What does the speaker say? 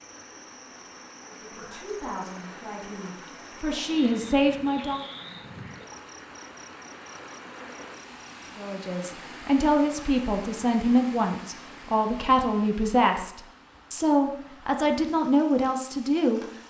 2,000, cried he, for she has saved my villages, and tell his people to send him at once all the cattle he possessed. So, as I did not know what else to do,